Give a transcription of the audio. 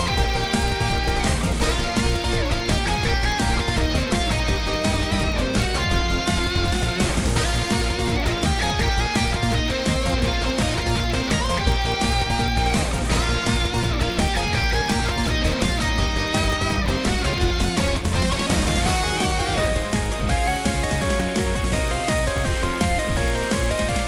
(no speech)